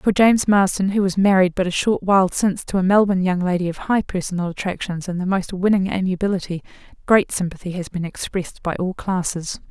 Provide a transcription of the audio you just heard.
For James Marsden, who was married but a short while since to a Melbourne young lady of high personal attractions and the most winning amiability, great sympathy has been expressed by all classes.